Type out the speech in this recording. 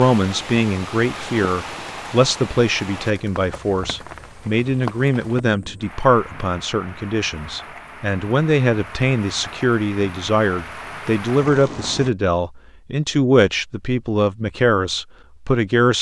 Romans, being in great fear, lest the place should be taken by force, made an agreement with them to depart upon certain conditions. And when they had obtained the security they desired, they delivered up the citadel, into which the people of Machaerus put a garrison